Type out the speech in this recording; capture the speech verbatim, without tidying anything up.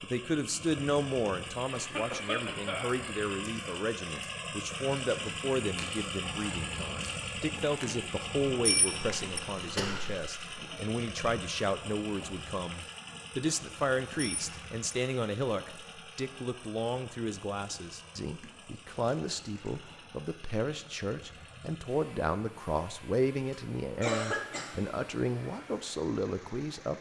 But they could have stood no more, and Thomas, watching everything, hurried to their relief a regiment, which formed up before them to give them breathing time. Dick felt as if the whole weight were pressing upon his own chest, and when he tried to shout, no words would come. The distant fire increased, and standing on a hillock, Dick looked long through his glasses. He climbed the steeple of the parish church and tore down the cross, waving it in the air and uttering wild soliloquies of